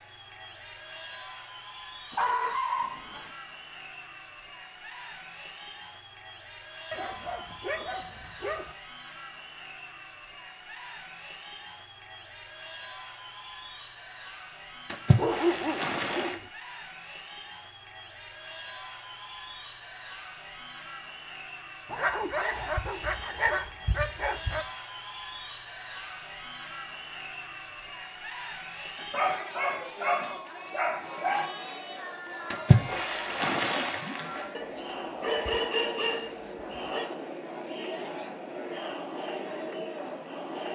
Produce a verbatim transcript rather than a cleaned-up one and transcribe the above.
(no speech)